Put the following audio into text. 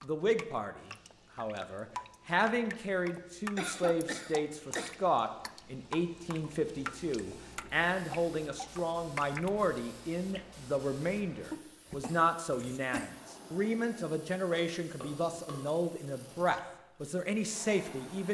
The Whig Party, however, having carried 2 slave states for Scott in 1852 and holding a strong minority in the remainder, was not so unanimous. Agreement of a generation could be thus annulled in a breath. Was there any safety, even